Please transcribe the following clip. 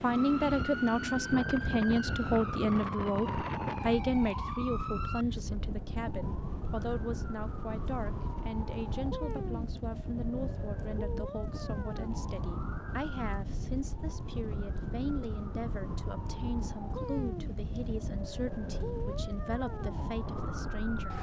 Finding that I could now trust my companions to hold the end of the rope, I again made 3 or 4 plunges into the cabin, although it was now quite dark, and a gentle but long swell from the northward rendered the hulk somewhat unsteady. I have, since this period, vainly endeavored to obtain some clue to the hideous uncertainty which enveloped the fate of the stranger.